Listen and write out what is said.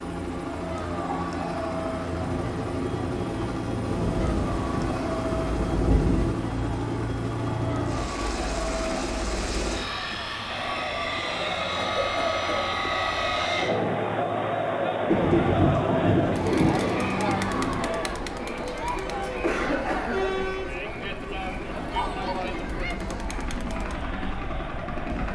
(no speech)